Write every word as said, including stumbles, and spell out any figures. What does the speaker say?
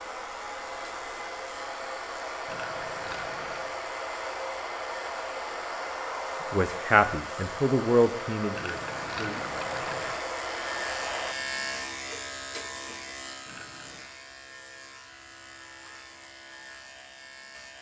was happy until the world came into it.